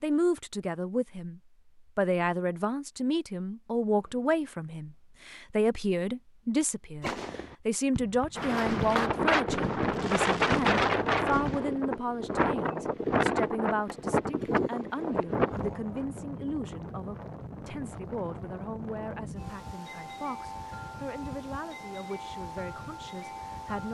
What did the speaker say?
They moved together with him, but they either advanced to meet him or walked away from him. They appeared, disappeared. They seemed to dodge behind walnut furniture, to be seen again, far within the polished panes, stepping about distinct and unreal with the convincing illusion of a tensely bored with her homeware as a packed-in tight box, her individuality, of which she was very conscious, had no